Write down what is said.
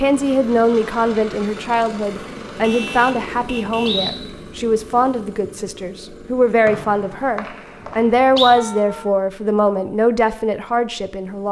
Pansy had known the convent in her childhood and had found a happy home there. She was fond of the good sisters, who were very fond of her, and there was, therefore, for the moment, no definite hardship in her lot.